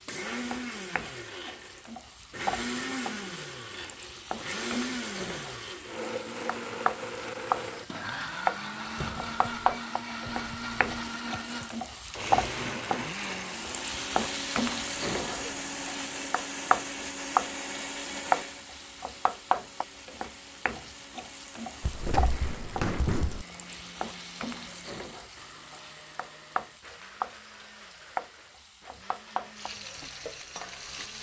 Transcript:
(no speech)